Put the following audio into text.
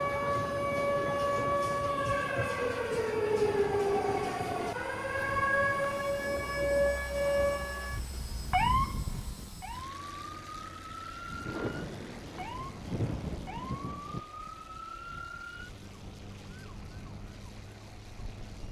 (no speech)